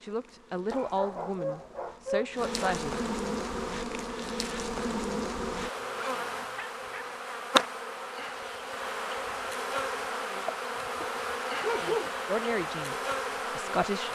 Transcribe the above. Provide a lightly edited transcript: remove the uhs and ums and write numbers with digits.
She looked a little old woman, so short-sighted. Ordinary Jean, a Scottish